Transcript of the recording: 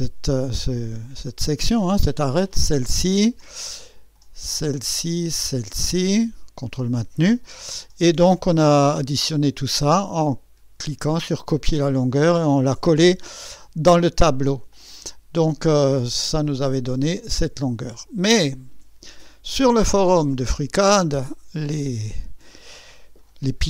cette section, hein, cette arête, celle-ci, contrôle maintenu. Et donc on a additionné tout ça en cliquant sur copier la longueur et on l'a collé dans le tableau. Donc ça nous avait donné cette longueur. Mais sur le forum de FreeCAD, les